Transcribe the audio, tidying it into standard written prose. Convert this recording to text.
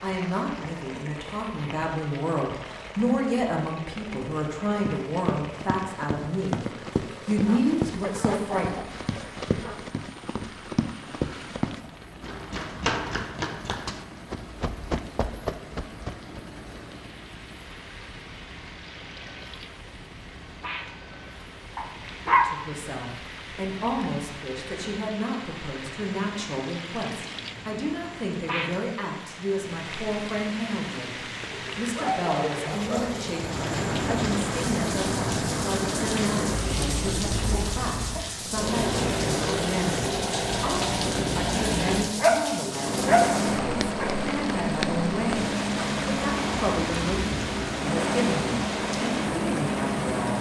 I am not living in a talking babbling world, nor yet among people who are trying to worm facts out of me. You needn't look so frightened. To herself, and almost wished that she had not proposed her natural request. I do not think they were very apt to do as my poor friend Harold did. Mr. Bell was a little shaken. I can see that the like his habitual fact, but I can't manage. I can't manage all the land. I can't have my own way. We have to trouble the movement.